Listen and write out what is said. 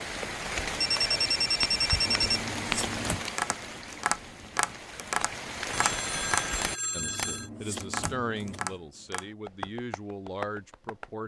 It is a stirring little city with the usual large proportion